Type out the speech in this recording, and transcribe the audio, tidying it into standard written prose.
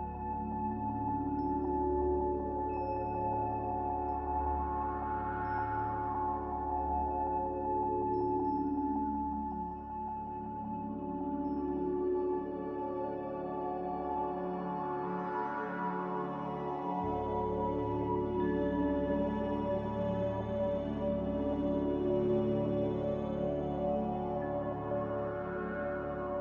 (no speech)